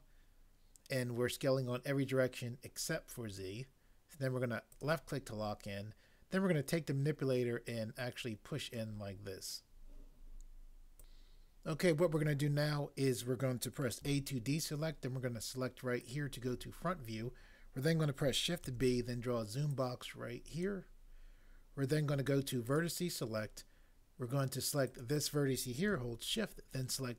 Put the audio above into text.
and we're scaling on every direction except for Z. So then we're going to left click to lock in. Then we're going to take the manipulator and actually push in like this. Okay, what we're going to do now is we're going to press A to deselect, then we're going to select right here to go to front view. We're then going to press Shift B, then draw a zoom box right here. We're then going to go to vertice select. We're going to select this vertex here, hold Shift, then select